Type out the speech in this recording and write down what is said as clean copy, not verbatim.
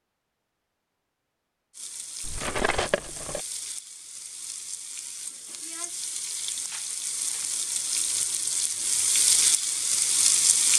(no speech)